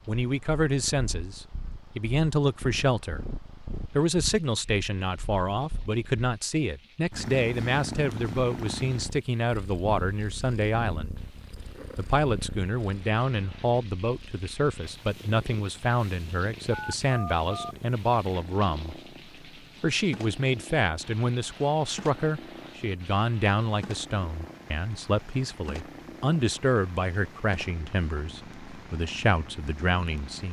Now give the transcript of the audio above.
When he recovered his senses, he began to look for shelter. There was a signal station not far off, but he could not see it. Next day, the masthead of their boat was seen sticking out of the water near Sunday Island. The pilot schooner went down and hauled the boat to the surface, but nothing was found in her except the sand ballast and a bottle of rum. Her sheet was made fast, and when the squall struck her, she had gone down like a stone and slept peacefully, undisturbed by her crashing timbers or the shouts of the drowning sea.